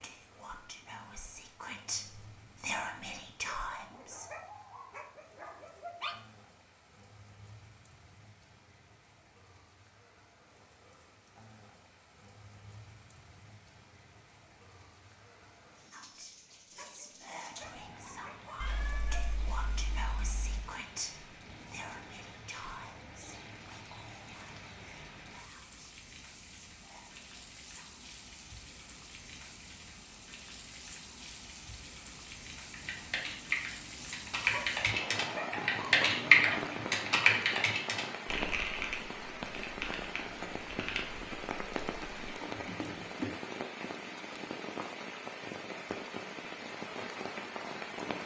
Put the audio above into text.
Do you want to know a secret? There are many times is murdering someone. Do you want to know a secret? There are many times when all I can think about is murdering someone.